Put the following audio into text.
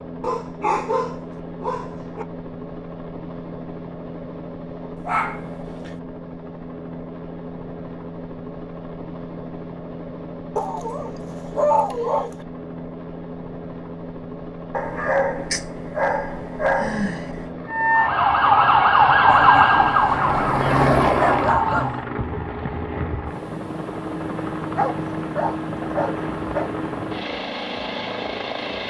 (no speech)